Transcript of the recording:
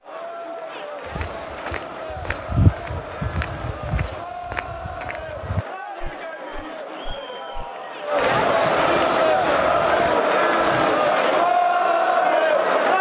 (no speech)